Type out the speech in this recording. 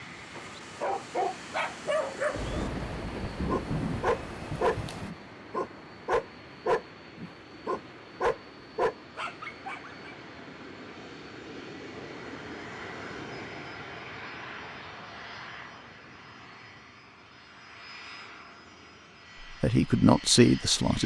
That he could not see the slightest